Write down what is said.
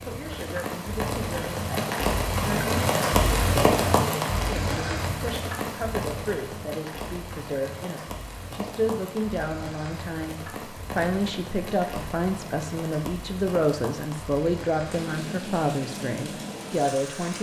Put your sugar into the sugar. Cover the fruit that is to be preserved in it. She stood looking down a long time. Finally, she picked up a fine specimen of each of the roses and slowly dropped them on her father's grave. The other 20